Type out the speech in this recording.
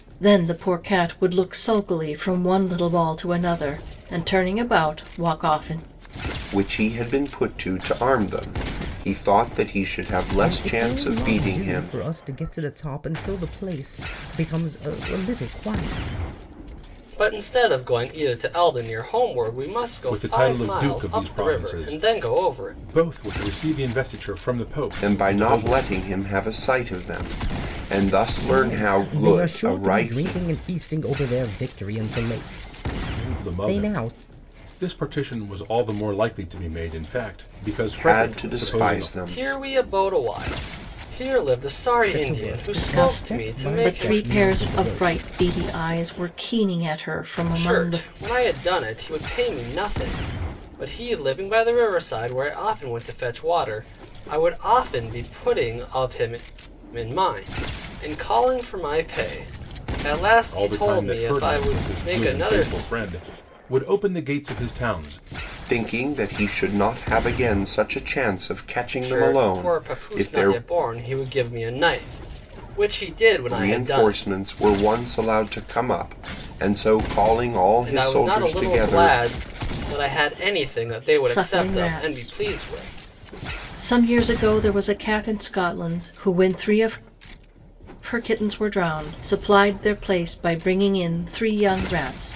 Then the poor cat would look sulkily from one little ball to another, and turning about, walk off in which he had been put to arm them. He thought that he should have less chance of beating him. For us to get to the top until the place becomes a little quiet. But instead of going either to Eldenir homeward, we must go 5 miles up the river and then go over it. Both were to receive the investiture from the Pope. And by not letting him have a sight of them, and thus learn how good a right drinking and feasting over their victory until late. They now. This partition was all the more likely to be made, in fact, because Frederick had to despise them. Here we abode a while. Here lived a sorry Indian who spoke to me to make the 3 pairs of bright, beady eyes were keening at her from among the... When I had done it, he would pay me nothing. But he, living by the riverside where I often went to fetch water, I would often be putting of him in mind, and calling for my pay. At last he told me if I would make another friend, would open the gates of his towns, thinking that he should not have again such a chance of catching them alone. For a papoose not yet born, he would give me a knife, which he did when I had done it. Reinforcements were once allowed to come up, and so calling all his soldiers together, I was not a little glad that I had anything that they would accept of and be pleased with. Some years ago there was a cat in Scotland who, when 3 of her kittens were drowned, supplied their place by bringing in 3 young rats.